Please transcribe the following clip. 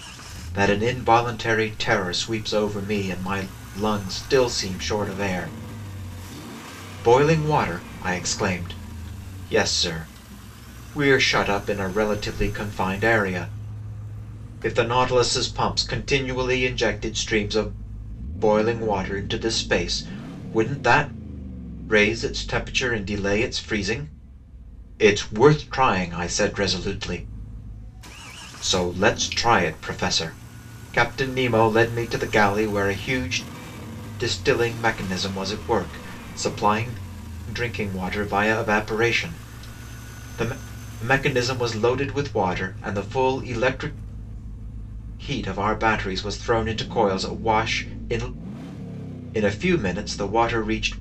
that an involuntary terror sweeps over me and my lungs still seem short of air. "Boiling water?" I exclaimed. "Yes, sir. We are shut up in a relatively confined area. If the Nautilus's pumps continually injected streams of boiling water into this space, wouldn't that raise its temperature and delay its freezing?" "It's worth trying," I said resolutely. "So let's try it, Professor." Captain Nemo led me to the galley where a huge distilling mechanism was at work, supplying drinking water via evaporation. The mechanism was loaded with water, and the full electric heat of our batteries was thrown into coils awash. In a few minutes the water reached